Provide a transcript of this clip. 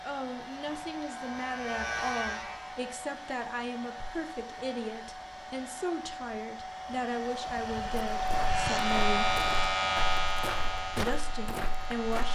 Oh, nothing is the matter at all, except that I am a perfect idiot, and so tired that I wish I were dead, said Mary, dusting and washing